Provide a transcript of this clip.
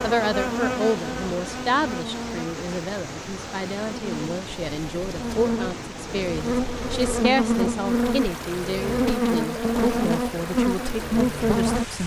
Rather, her older and more established friend Isabella, whose fidelity and love she had enjoyed a fortnight's experience, she scarcely saw anything during the evening, hoping therefore that she would take no further steps